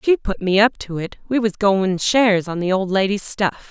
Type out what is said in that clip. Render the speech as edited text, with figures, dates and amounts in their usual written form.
He put me up to it. We was goin' shares on the old lady's stuff.